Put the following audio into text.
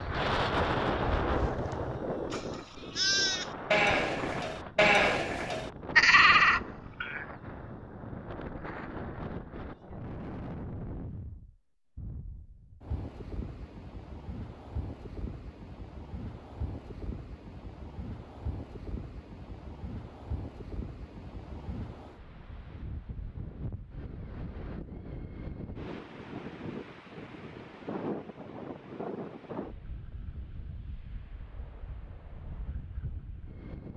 (no speech)